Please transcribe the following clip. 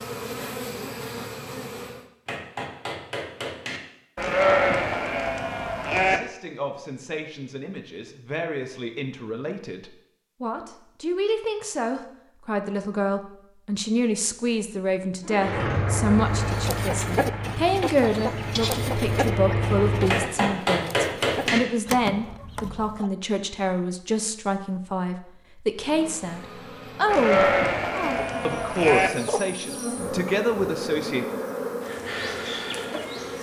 Consisting of sensations and images variously interrelated. What? Do you really think so? Cried the little girl, and she nearly squeezed the raven to death, so much did she kiss him. Kay and Gerda looked at the picture book full of beasts and birds, and it was then, the clock in the church tower was just striking 5, that Kay said, "Oh!" Of core sensation, together with associated